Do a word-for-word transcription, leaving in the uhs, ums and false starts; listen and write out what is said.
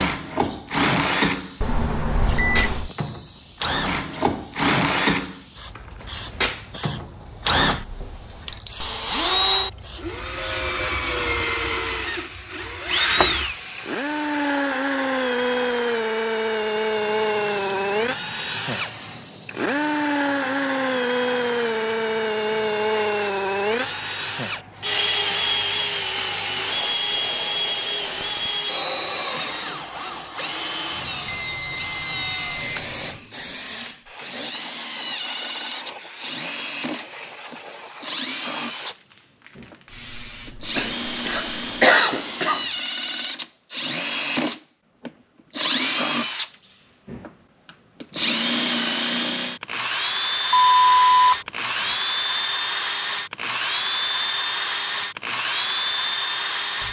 (no speech)